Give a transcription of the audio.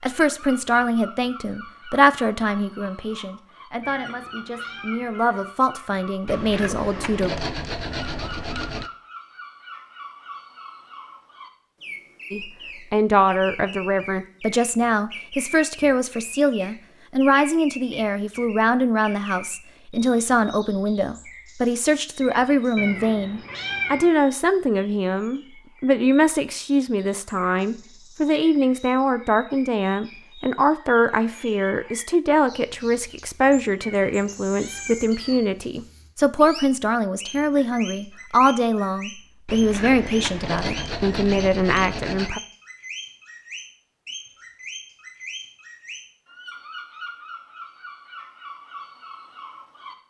At first Prince Darling had thanked him, but after a time he grew impatient, and thought it must be just mere love of fault-finding that made his old tutor. And daughter of the Reverend. But just now, his first care was for Celia, and rising into the air, he flew round and round the house, until he saw an open window. But he searched through every room in vain. I do know something of him, but you must excuse me this time, for the evenings now are dark and damp, and Arthur, I fear, is too delicate to risk exposure to their influence with impunity. So poor Prince Darling was terribly hungry all day long, but he was very patient about it. And committed an act of impropriety.